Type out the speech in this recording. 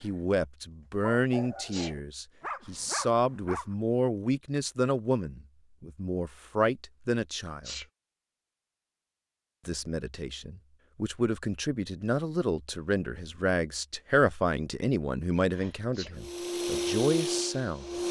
He wept burning tears. He sobbed with more weakness than a woman, with more fright than a child. This meditation, which would have contributed not a little to render his rags terrifying to anyone who might have encountered him, a joyous sound